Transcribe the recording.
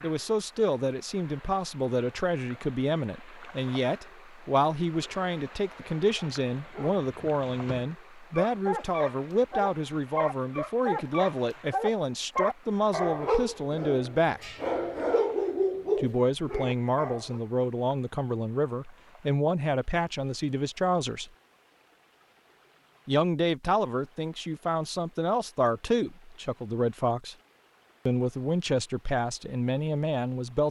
It was so still that it seemed impossible that a tragedy could be imminent. And yet, while he was trying to take the conditions in, one of the quarreling men, Bad Rufe Tolliver, whipped out his revolver, and before he could level it, a Phelan struck the muzzle of a pistol into his back. Two boys were playing marbles in the road along the Cumberland River, and one had a patch on the seat of his trousers. "Young Dave Tolliver thinks you found something else thar, too," chuckled the Red Fox. And with the Winchester passed, and many a man was belted